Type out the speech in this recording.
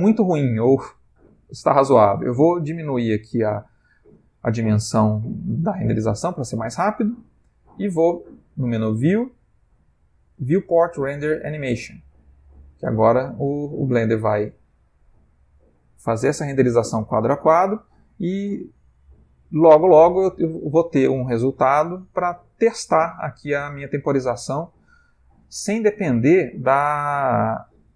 muito ruim ou está razoável. Eu vou diminuir aqui a dimensão da renderização para ser mais rápido e vou no menu View, Viewport Render Animation, que agora o Blender vai fazer essa renderização quadro a quadro e logo eu vou ter um resultado para testar aqui a minha temporização sem depender